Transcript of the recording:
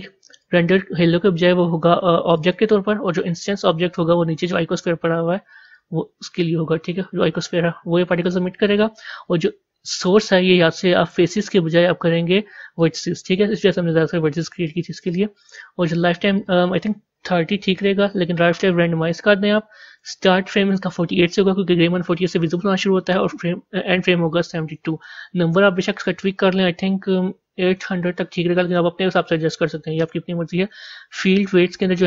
Render hello के बजाय वो होगा ऑब्जेक्ट के तौर पर, और जो इंस्टेंस ऑब्जेक्ट होगा वो नीचे जो आइकोस्फीयर पड़ा हुआ है वो उसके लिए होगा, ठीक है। जो आइकोस्फीयर है वो ये पार्टिकल सबमिट करेगा, और जो सोर्स है ये यहाँ से आप फेसिस के बजाय आप करेंगे वर्टिसेस, ठीक है। इस वजह से हमने ज़्यादातर वर्टिसेस क्रिएट की थी इसके लिए। और जो लाइफ टाइम आई थिंक 30 ठीक रहेगा, लेकिन लाइफ टाइम रैंडमाइज कर दें आप। स्टार्ट फ्रेम इसका 48 से होगा क्योंकि ग्रेमन 48 से विजिबल होना शुरू होता है, और फ्रेम एंड फ्रेम होगा 72। नंबर आप बेशक इसका ट्विक कर लें, आई थिंक 800 तक ठीक रहेगा, लेकिन आप अपने हिसाब से एडजस्ट कर सकते हैं, ये आपकी अपनी मर्जी है। फील्ड वेट्स के अंदर जो